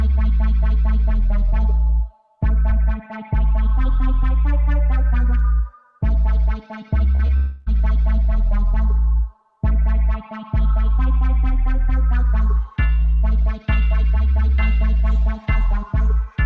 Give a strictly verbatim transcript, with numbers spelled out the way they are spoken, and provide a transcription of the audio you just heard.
(no speech)